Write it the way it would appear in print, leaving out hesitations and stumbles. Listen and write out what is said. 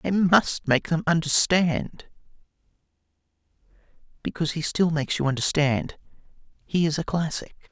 I must make them understand. Because he still makes you understand. He is a classic.